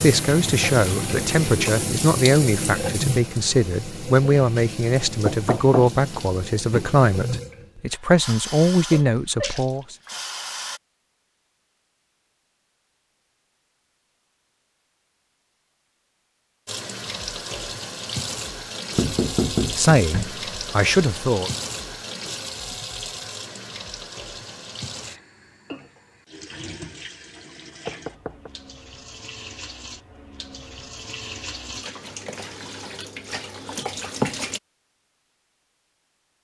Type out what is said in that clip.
This goes to show that temperature is not the only factor to be considered when we are making an estimate of the good or bad qualities of a climate. Its presence always denotes a poor... saying, I should have thought.